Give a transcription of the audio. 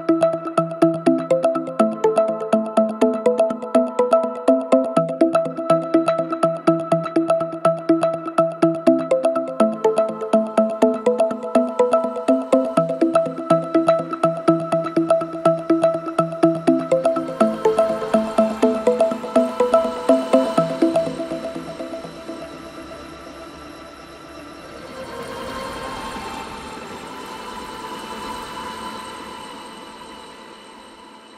(no speech)